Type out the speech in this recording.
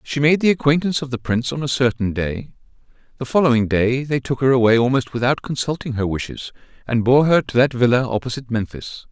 She made the acquaintance of the prince on a certain day. The following day they took her away almost without consulting her wishes, and bore her to that villa opposite Memphis.